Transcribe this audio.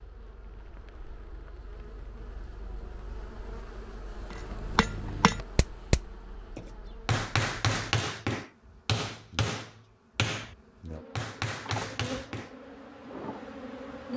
Yep.